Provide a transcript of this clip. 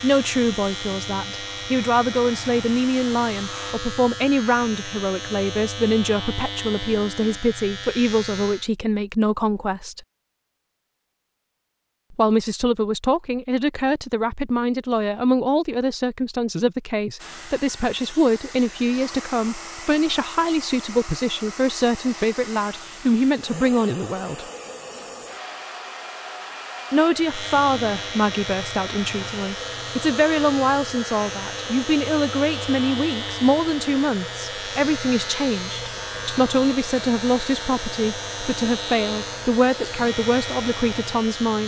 No true boy feels that. He would rather go and slay the Nemean lion, or perform any round of heroic labours, than endure perpetual appeals to his pity for evils over which he can make no conquest. While Mrs. Tulliver was talking, it had occurred to the rapid-minded lawyer, among all the other circumstances of the case, that this purchase would, in a few years to come, furnish a highly suitable position for a certain favourite lad whom he meant to bring on in the world. "No, dear father," Maggie burst out entreatingly. "It's a very long while since all that. You've been ill a great many weeks, more than 2 months. Everything is changed. To not only be said to have lost his property, but to have failed, the word that carried the worst obloquy to Tom's mind.